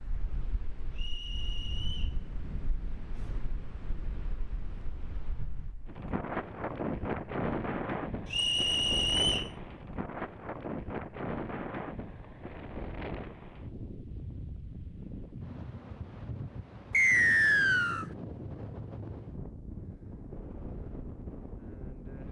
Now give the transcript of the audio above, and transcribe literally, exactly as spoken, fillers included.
(no speech)